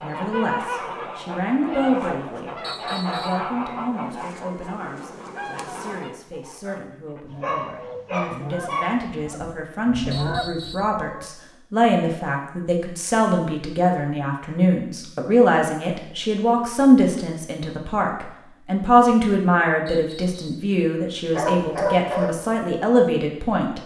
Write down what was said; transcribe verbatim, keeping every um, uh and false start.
Nevertheless, she rang the bell bravely, and had welcomed almost with open arms that serious-faced servant who opened the door. One of the disadvantages of her friendship with Ruth Roberts lay in the fact that they could seldom be together in the afternoons, but realizing it, she had walked some distance into the park, and pausing to admire a bit of distant view that she was able to get from a slightly elevated point,